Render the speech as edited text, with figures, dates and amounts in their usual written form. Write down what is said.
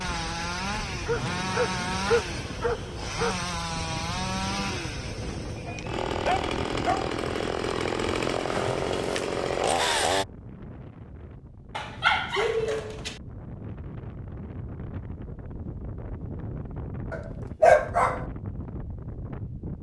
(no speech)